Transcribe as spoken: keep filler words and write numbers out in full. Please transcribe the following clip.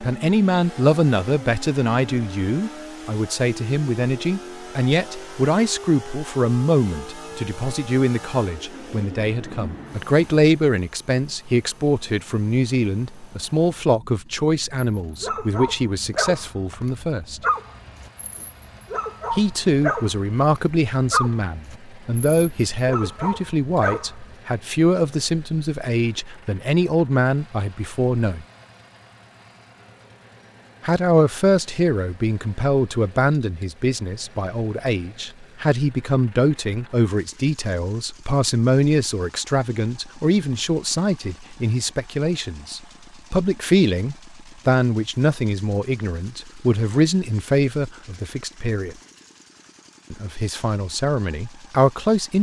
"Can any man love another better than I do you?" I would say to him with energy. "And yet, would I scruple for a moment to deposit you in the college when the day had come?" At great labour and expense he exported from New Zealand a small flock of choice animals with which he was successful from the first. He too was a remarkably handsome man, and though his hair was beautifully white, had fewer of the symptoms of age than any old man I had before known. Had our first hero been compelled to abandon his business by old age, had he become doting over its details, parsimonious or extravagant, or even short-sighted in his speculations, public feeling, than which nothing is more ignorant, would have risen in favour of the fixed period of his final ceremony. Our close